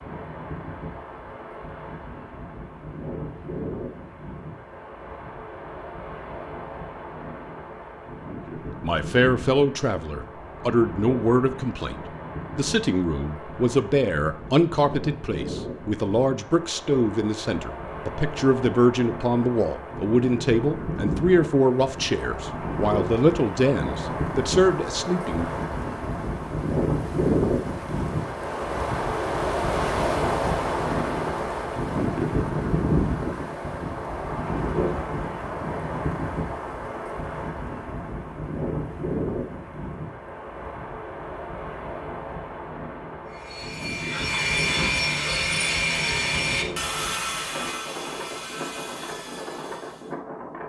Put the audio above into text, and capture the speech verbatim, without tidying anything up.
My fair fellow traveler uttered no word of complaint. The sitting room was a bare, uncarpeted place, with a large brick stove in the center, a picture of the Virgin upon the wall, a wooden table, and three or four rough chairs, while the little dens that served as sleeping